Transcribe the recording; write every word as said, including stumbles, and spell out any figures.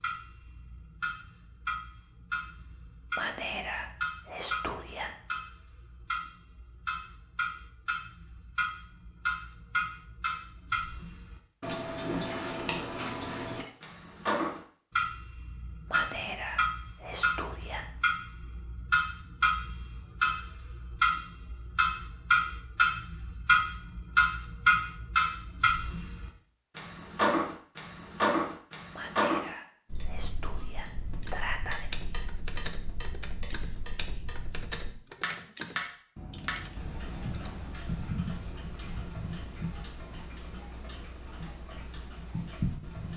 Manera de estudiar. Manera de estudiar.